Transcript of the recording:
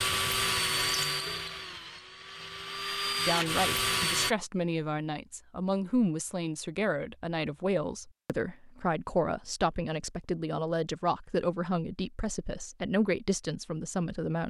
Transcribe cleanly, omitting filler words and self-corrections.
Downright, he distressed many of our knights, among whom was slain Sir Gerard, a knight of Wales. "Further," cried Cora, stopping unexpectedly on a ledge of rock that overhung a deep precipice, at no great distance from the summit of the mountain.